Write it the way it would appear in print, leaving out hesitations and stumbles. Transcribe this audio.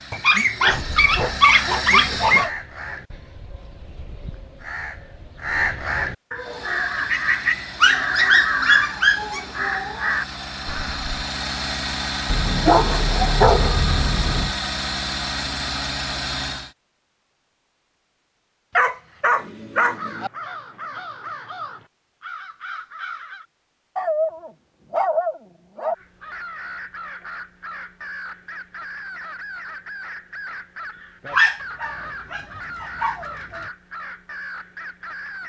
(no speech)